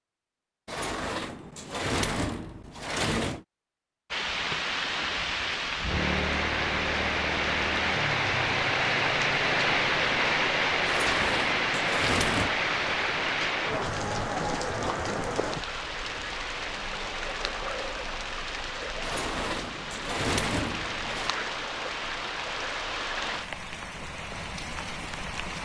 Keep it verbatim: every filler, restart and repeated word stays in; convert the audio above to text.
(no speech)